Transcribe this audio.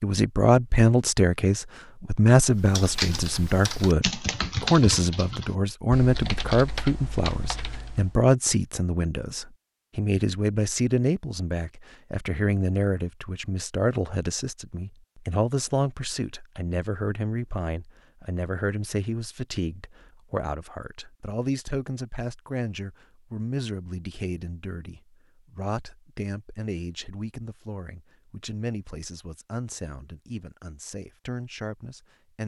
It was a broad paneled staircase with massive balustrades of some dark wood, cornices above the doors ornamented with carved fruit and flowers, and broad seats in the windows. He made his way by sea to Naples and back, after hearing the narrative to which Miss Dartle had assisted me. In all this long pursuit, I never heard him repine, I never heard him say he was fatigued or out of heart. But all these tokens of past grandeur were miserably decayed and dirty. Rot, damp, and age had weakened the flooring, which in many places was unsound and even unsafe. Stern sharpness and